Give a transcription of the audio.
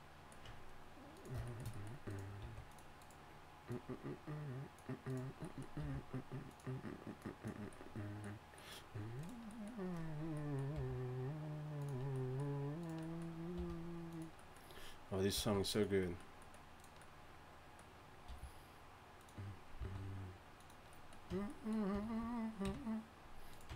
Oh, this song is so good.